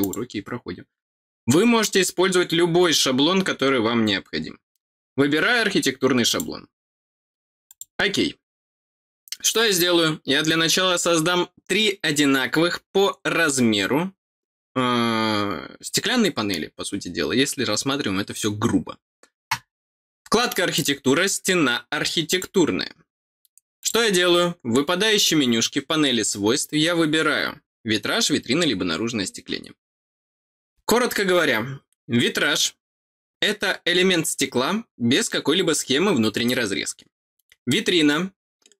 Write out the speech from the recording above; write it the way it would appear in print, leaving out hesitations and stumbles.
уроки и проходим. Вы можете использовать любой шаблон, который вам необходим. Выбираю архитектурный шаблон. Окей. Что я сделаю? Я для начала создам 3 одинаковых по размеру стеклянные панели, по сути дела, если рассматриваем это все грубо. Вкладка архитектура, стена архитектурная. Что я делаю? В выпадающей менюшке панели свойств я выбираю витраж, витрина, либо наружное остекление. Коротко говоря, витраж – это элемент стекла без какой-либо схемы внутренней разрезки. Витрина